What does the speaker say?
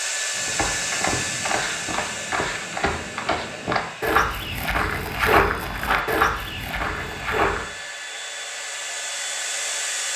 (no speech)